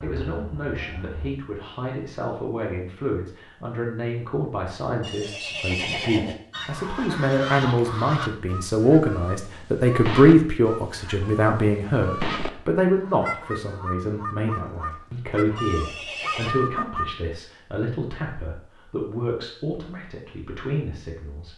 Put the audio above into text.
It was an old notion that heat would hide itself away in fluids under a name called by scientists latent heat. I suppose men and animals might have been so organised that they could breathe pure oxygen without being hurt, but they were not, for some reason, made that way and cohere. And to accomplish this, a little tapper that works automatically between the signals